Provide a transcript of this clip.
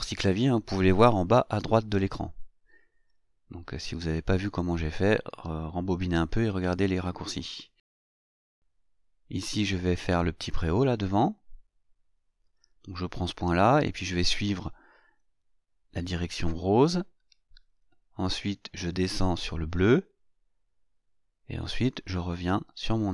partie clavier, hein, vous pouvez les voir en bas à droite de l'écran. Donc si vous n'avez pas vu comment j'ai fait, rembobinez un peu et regardez les raccourcis. Ici je vais faire le petit préhaut là devant. Donc je prends ce point là et puis je vais suivre la direction rose. Ensuite je descends sur le bleu. Et ensuite je reviens sur mon